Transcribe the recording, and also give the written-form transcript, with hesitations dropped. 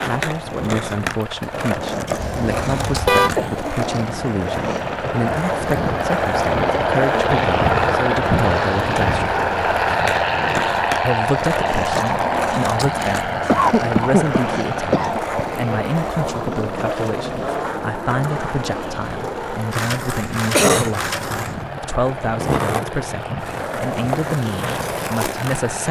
Matters were in this unfortunate condition when the club was threatened with preaching disillusion, and an unexpected circumstance occurred to prevent so deplorable a catastrophe. I have looked at the question in all its bearings. I have resolutely attempted, and by incontrovertible calculations, I find that a projectile endowed with an initial velocity of 12,000 yards per second and aimed at the moon must necessarily